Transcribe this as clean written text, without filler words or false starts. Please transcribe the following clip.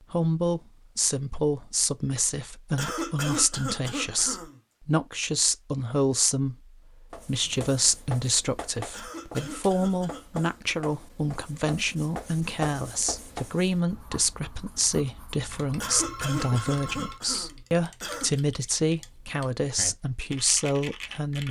Humble, simple, submissive and unostentatious. Noxious, unwholesome, mischievous and destructive. Informal, natural, unconventional and careless. Agreement, discrepancy, difference and divergence. Fear, timidity, cowardice and pucellanimity.